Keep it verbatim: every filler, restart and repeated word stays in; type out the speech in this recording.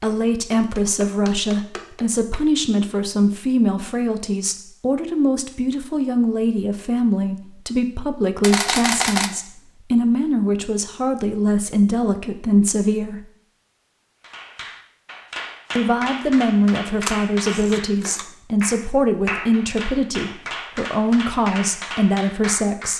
a late empress of Russia, as a punishment for some female frailties, ordered a most beautiful young lady of family to be publicly chastised, in a manner which was hardly less indelicate than severe. Revived the memory of her father's abilities, and supported with intrepidity her own cause and that of her sex.